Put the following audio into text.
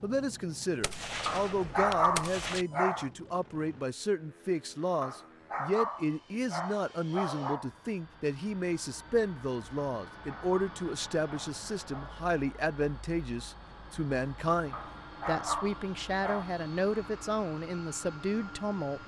But let us consider, although God has made nature to operate by certain fixed laws, yet it is not unreasonable to think that He may suspend those laws in order to establish a system highly advantageous to mankind. That sweeping shadow had a note of its own in the subdued tumult